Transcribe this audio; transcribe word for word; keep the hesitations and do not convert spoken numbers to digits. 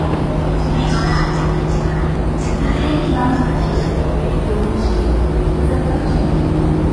(no speech)